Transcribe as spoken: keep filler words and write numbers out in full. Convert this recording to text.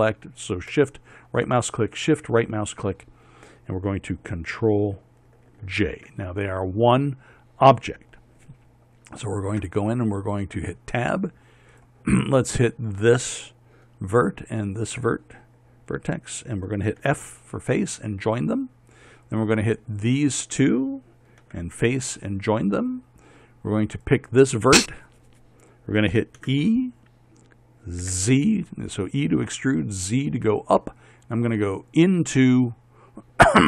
select. So shift, right mouse click, shift, right mouse click, and we're going to control J. Now they are one object. So we're going to go in and we're going to hit tab. Let's hit this vert and this vert vertex, and we're going to hit F for face and join them. Then we're going to hit these two and face and join them. We're going to pick this vert. We're going to hit E, Z, so E to extrude, Z to go up. I'm going to go into